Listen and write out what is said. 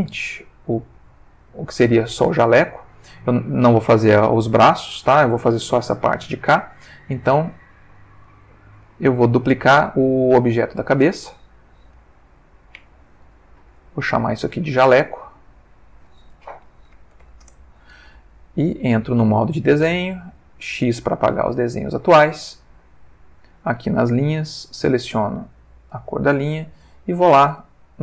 o que seria só o jaleco. Eu não vou fazer os braços, tá? Eu vou fazer só essa parte de cá. Então, eu vou duplicar o objeto da cabeça. Vou chamar isso aqui de jaleco. E entro no modo de desenho. X para apagar os desenhos atuais. Aqui nas linhas, seleciono a cor da linha e vou lá